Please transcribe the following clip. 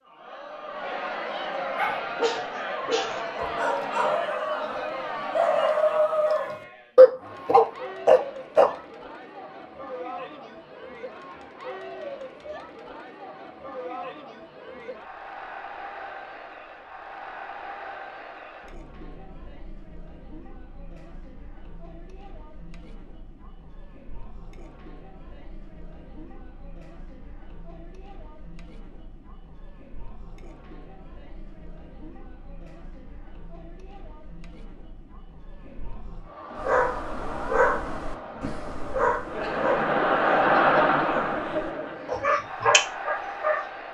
(no speech)